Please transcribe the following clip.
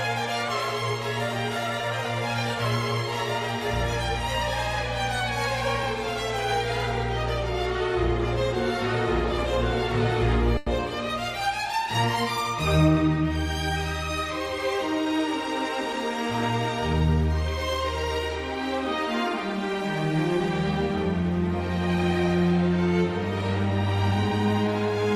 (no speech)